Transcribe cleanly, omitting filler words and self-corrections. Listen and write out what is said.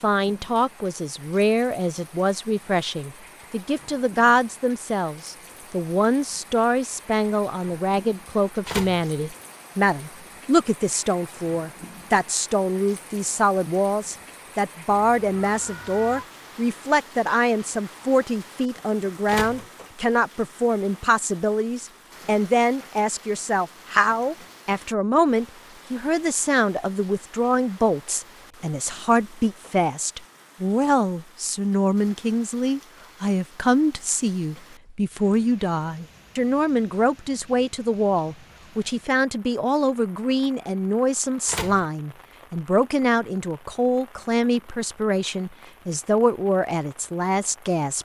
Fine talk was as rare as it was refreshing, the gift of the gods themselves, the one starry spangle on the ragged cloak of humanity. Madam, look at this stone floor, that stone roof, these solid walls, that barred and massive door. Reflect that I am some 40 feet underground, cannot perform impossibilities, and then ask yourself how. After a moment, he heard the sound of the withdrawing bolts, and his heart beat fast. Well, Sir Norman Kingsley, I have come to see you before you die. Sir Norman groped his way to the wall, which he found to be all over green and noisome slime, and broken out into a cold, clammy perspiration as though it were at its last gasp.